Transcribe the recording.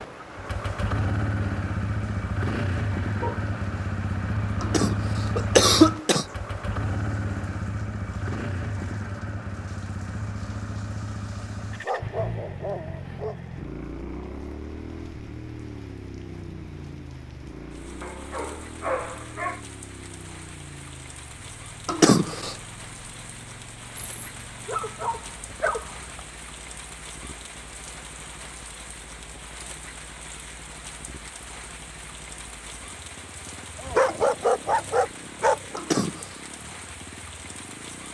(no speech)